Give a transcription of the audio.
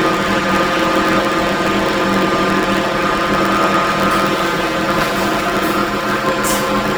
(no speech)